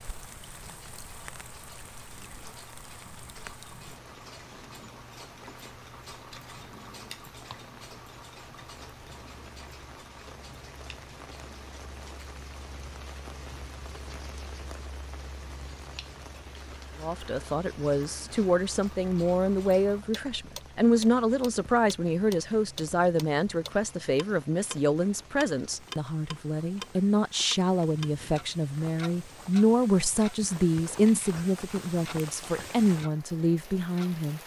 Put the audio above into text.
Lofta thought it was to order something more in the way of refreshment, and was not a little surprised when he heard his host desire the man to request the favor of Miss Yolen's presence. The heart of Letty, and not shallow in the affection of Mary, nor were such as these insignificant records for anyone to leave behind him.